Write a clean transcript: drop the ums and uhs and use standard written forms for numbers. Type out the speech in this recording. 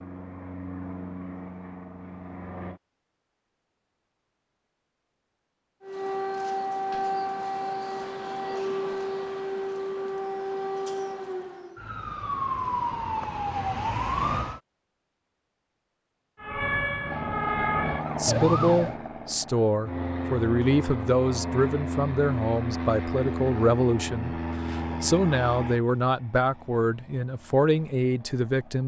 Hospitable store for the relief of those driven from their homes by political revolution. So now they were not backward in affording aid to the victims